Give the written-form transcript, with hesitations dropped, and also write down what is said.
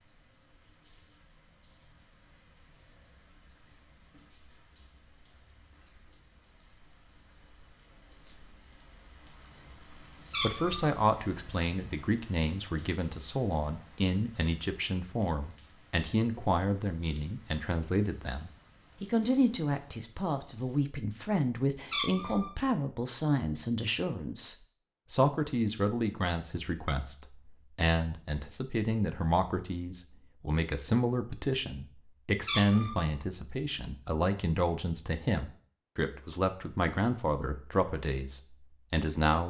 But first I ought to explain that the Greek names were given to Solon in an Egyptian form, and he inquired their meaning and translated them. He continued to act his part of a weeping friend with incomparable science and assurance. Socrates readily grants his request, and, anticipating that Hermocrates will make a similar petition, extends by anticipation a like indulgence to him. The manuscript was left with my grandfather Dropides, and is now